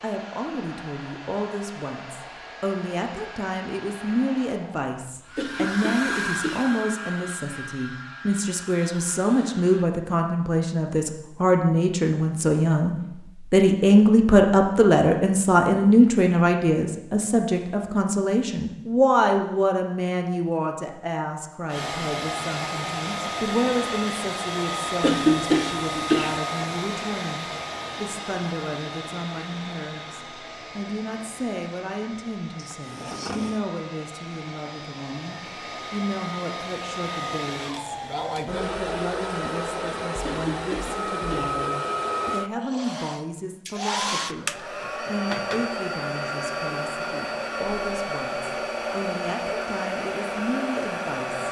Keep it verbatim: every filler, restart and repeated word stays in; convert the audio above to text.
I have already told you all this once, only at that time it was merely advice, and now it is almost a necessity. Mister Squares was so much moved by the contemplation of this hard nature in one so young, that he angrily put up the letter and sought in a new train of ideas a subject of consolation. "Why, what a man you are to ask!" cried Peg with some contempt. "But where is the necessity of saying things which you will be glad of when you return? This thunder weather gets on my nerves. I do not say what I intend to say. You know what it is to be in love with a woman. You know how it cuts short the days. Not like that. But loving and restlessness one drifts into the other. The heavenly bodies is philosophy, and the earthly bodies is philosophy. All this once. Only at the time it was merely advice,